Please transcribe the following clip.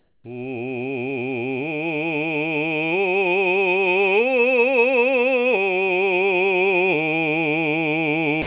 (no speech)